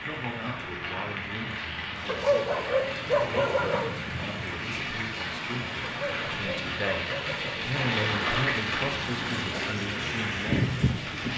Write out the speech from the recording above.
Don't hang out to it while you're doing it. Like I said, walk around after it disappears from the screen at the end of the day. And then when you're currently cross-posting your own stream log,